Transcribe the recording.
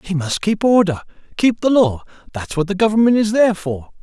He must keep order, keep the law. That's what the government is there for.